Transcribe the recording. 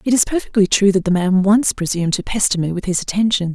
It is perfectly true that the man once presumed to pester me with his attention,